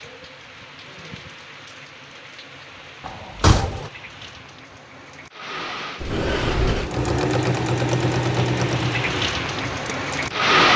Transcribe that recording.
(no speech)